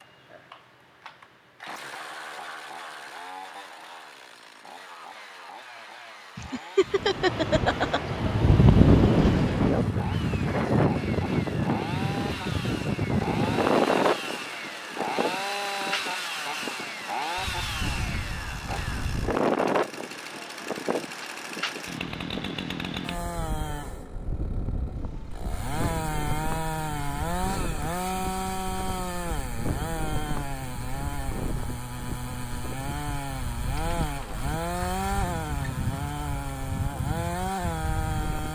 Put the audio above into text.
(no speech)